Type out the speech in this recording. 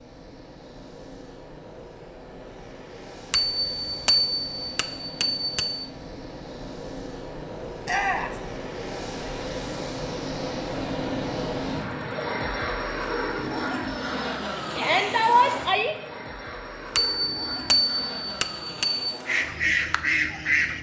And that was, are you